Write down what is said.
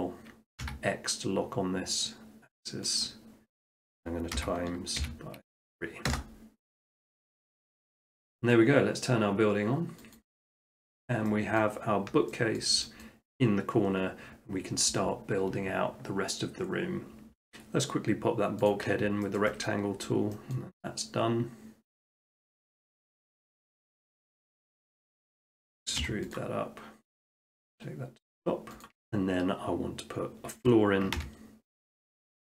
x to look on this axis. I'm going to times by 3. And there we go. Let's turn our building on. And we have our bookcase in the corner. We can start building out the rest of the room. Let's quickly pop that bulkhead in with the rectangle tool. And that's done. Extrude that up. Take that to the top. And then I want to put a floor in.